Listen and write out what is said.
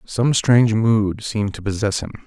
Some strange mood seemed to possess him.